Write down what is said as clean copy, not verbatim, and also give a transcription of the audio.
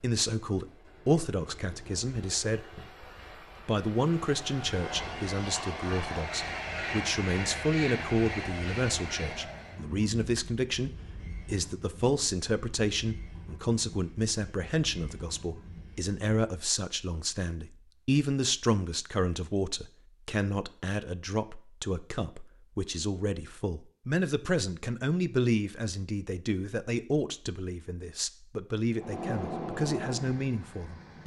In the so-called Orthodox Catechism, it is said, "By the one Christian Church is understood the Orthodox, which remains fully in accord with the Universal Church. And the reason of this conviction is that the false interpretation and consequent misapprehension of the Gospel is an error of such long standing. Even the strongest current of water cannot add a drop to a cup which is already full." Men of the present can only believe, as indeed they do, that they ought to believe in this, but believe it they cannot, because it has no meaning for them.